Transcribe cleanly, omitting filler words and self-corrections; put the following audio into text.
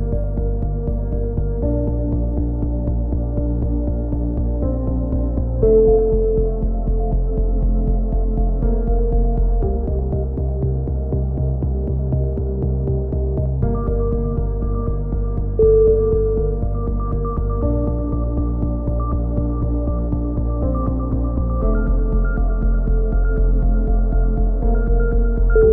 (no speech)